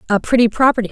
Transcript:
A pretty property.